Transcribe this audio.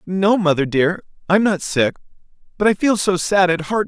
No, Mother dear, I'm not sick, but I feel so sad at heart